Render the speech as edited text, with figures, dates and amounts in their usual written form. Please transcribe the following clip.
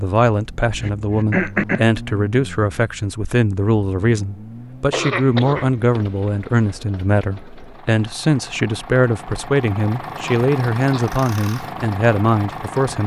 the violent passion of the woman, and to reduce her affections within the rules of reason. But she grew more ungovernable and earnest in the matter, and since she despaired of persuading him, she laid her hands upon him, and had a mind to force him